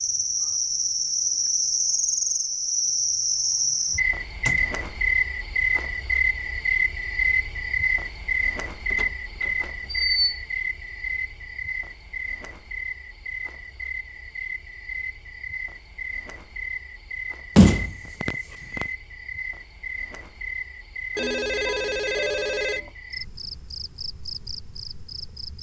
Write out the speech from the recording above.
(no speech)